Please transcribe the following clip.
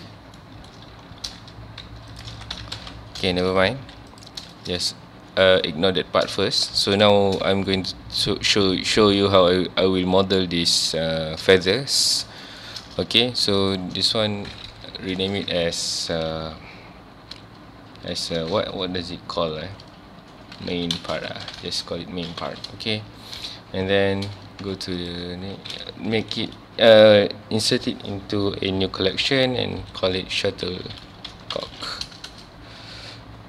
Okay, never mind. Just ignore that part first. So now I'm going to show you how I will model these feathers. Okay, so this one, rename it as what does it call? Main part. Just call it main part. Okay, and then go to the make it insert it into a new collection and call it shuttlecock.